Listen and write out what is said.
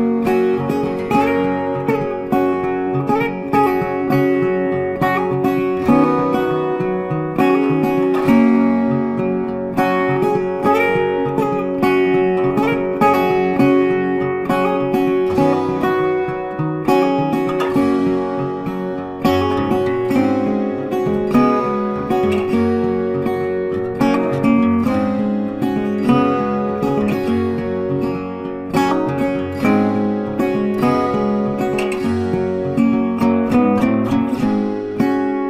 (no speech)